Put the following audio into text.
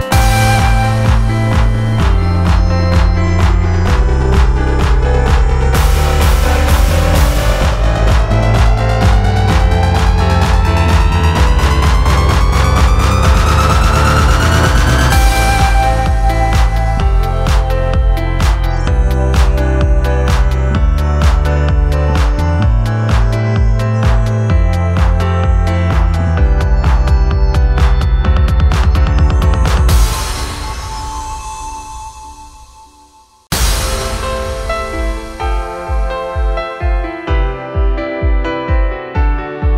(no speech)